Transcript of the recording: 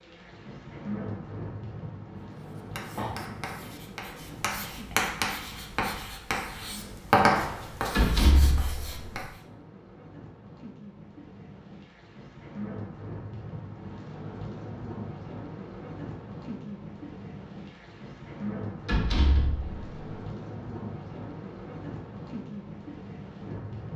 (no speech)